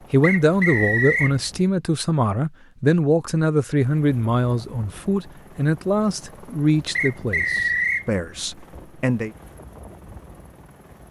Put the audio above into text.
He went down the Volga on a steamer to Samara, then walked another 300 miles on foot, and at last reached the place. Bears. And they